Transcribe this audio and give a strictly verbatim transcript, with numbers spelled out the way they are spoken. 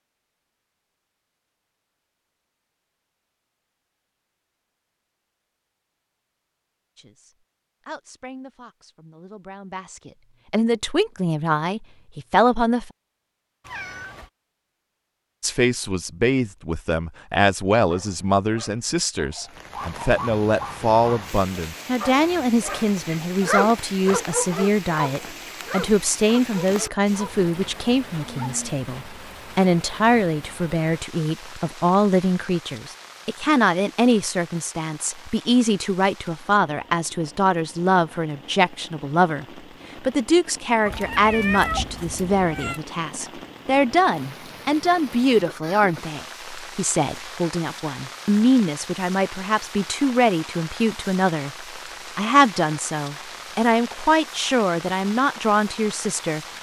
Out sprang the fox from the little brown basket, and in the twinkling of an eye he fell upon the fox. His face was bathed with them, as well as his mother's and sister's, and Fetnah let fall abundance. Now Daniel and his kinsmen had resolved to use a severe diet, and to abstain from those kinds of food which came from the king's table, and entirely to forbear to eat of all living creatures. It cannot in any circumstance be easy to write to a father as to his daughter's love for an objectionable lover, but the Duke's character added much to the severity of the task. "They're done, and done beautifully, aren't they?" he said, holding up one. A meanness which I might perhaps be too ready to impute to another. "I have done so, and I am quite sure that I am not drawn to your sister